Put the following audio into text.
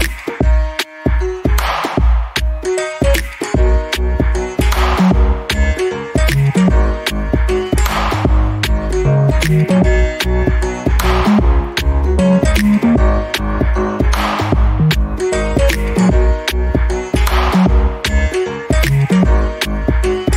(no speech)